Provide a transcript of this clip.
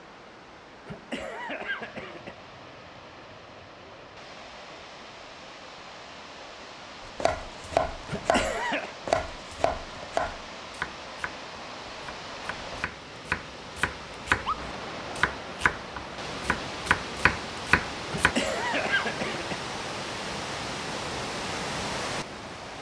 (no speech)